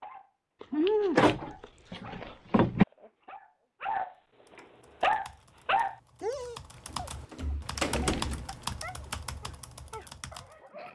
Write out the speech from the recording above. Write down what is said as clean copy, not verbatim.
(no speech)